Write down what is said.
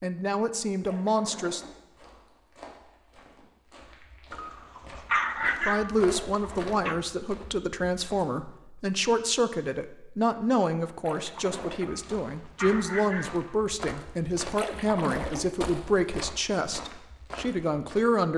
and now it seemed a monstrous... pried loose one of the wires that hooked to the transformer, and short-circuited it, not knowing, of course, just what he was doing. Jim's lungs were bursting, and his heart hammering as if it would break his chest. She'd have gone clear under